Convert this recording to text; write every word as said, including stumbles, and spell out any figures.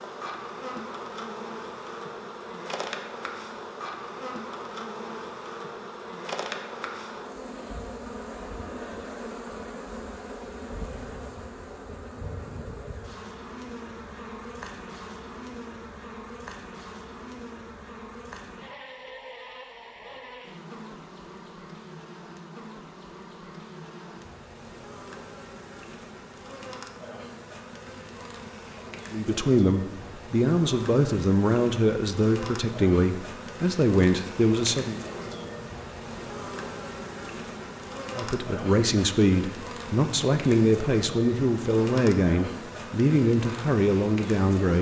Between them, the arms of both of them round her as though protectingly. As they went, there was a sudden up at racing speed, not slackening their pace when the hill fell away again, leaving them to hurry along the downgrade.